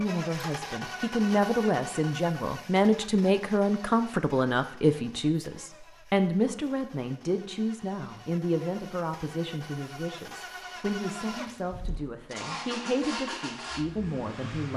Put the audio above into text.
of her husband. He can nevertheless, in general, manage to make her uncomfortable enough if he chooses. And Mr. Redmayne did choose now, in the event of her opposition to his wishes. When he set himself to do a thing, he hated defeat even more than he loved